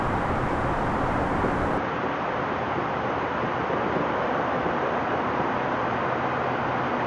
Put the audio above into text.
(no speech)